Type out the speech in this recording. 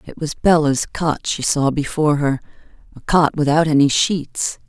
It was Bella's cot she saw before her, a cot without any sheets.